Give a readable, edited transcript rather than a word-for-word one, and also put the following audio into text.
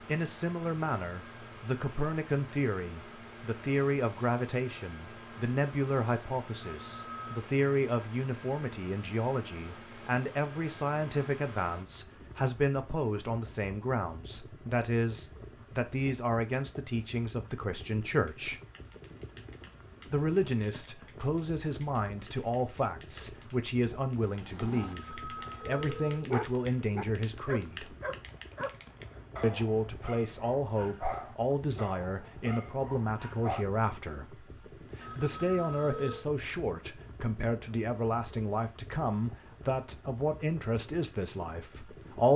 In a similar manner, the Copernican theory, the theory of gravitation, the nebular hypothesis, the theory of uniformity in geology, and every scientific advance has been opposed on the same grounds, that is, that these are against the teachings of the Christian Church. The religionist closes his mind to all facts which he is unwilling to believe, everything which will endanger his creed. Individual to place all hope, all desire in a problematical hereafter. The stay on earth is so short compared to the everlasting life to come that of what interest is this life?